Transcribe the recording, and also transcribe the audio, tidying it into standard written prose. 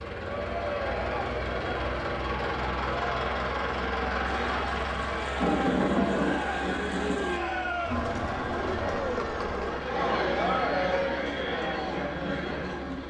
(no speech)